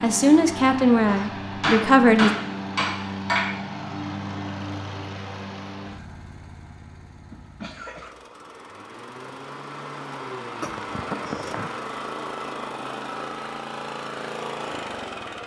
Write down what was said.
As soon as Captain Rag recovered his...